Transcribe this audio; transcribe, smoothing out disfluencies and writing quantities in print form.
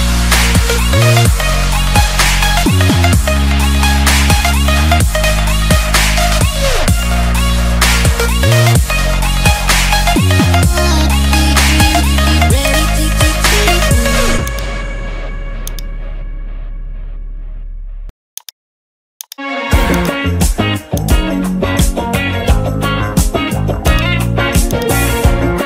(no speech)